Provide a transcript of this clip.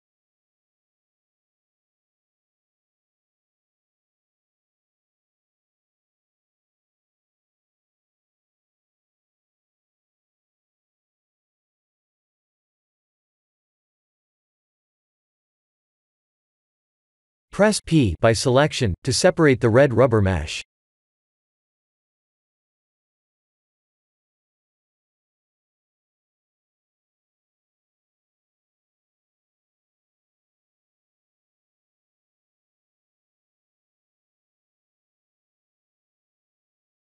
Press P by selection to separate the red rubber mesh.